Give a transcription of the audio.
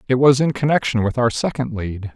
It was in connection with our second lead.